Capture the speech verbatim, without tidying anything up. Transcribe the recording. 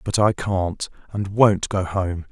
but I can't and won't go home.